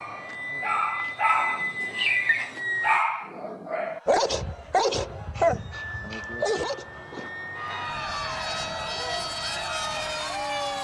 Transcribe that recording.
(no speech)